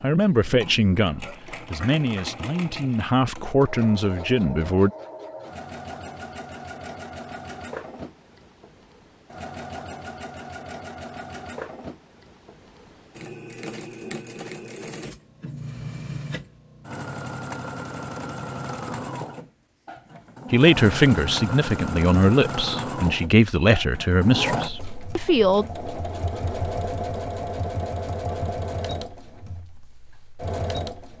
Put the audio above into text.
I remember fetching gun as many as 19 half-quarterns of gin before She laid her finger significantly on her lips, and she gave the letter to her mistress. Field.